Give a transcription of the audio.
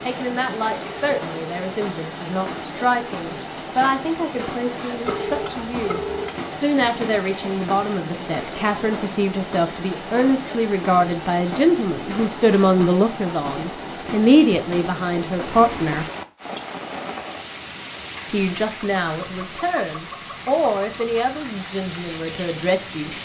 Taken in that light, certainly their enthusiasm is not striking, but I think I could place them in such view. Soon after their reaching the bottom of the step, Catherine perceived herself to be earnestly regarded by a gentleman who stood among the lookers-on, immediately behind her partner. You just now would return, or if any other gentleman were to address you,